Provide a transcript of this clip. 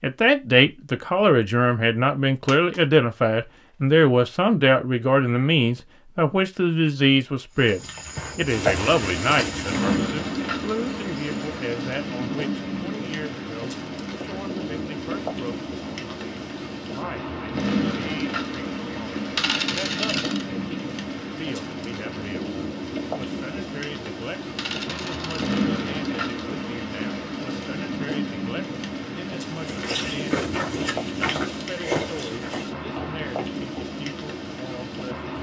At that date, the cholera germ had not been clearly identified, and there was some doubt regarding the means by which the disease was spread. It is a lovely night, said Ferguson. Blue and beautiful as that on which, 20 years ago, the shores of Italy first broke. Right, that's us, feel we have lived. Was sanitary neglect then as much understand as it would be now? Was sanitary neglect then as much understand as it would be now? This better story, this narrative teaches pupils moral lessons.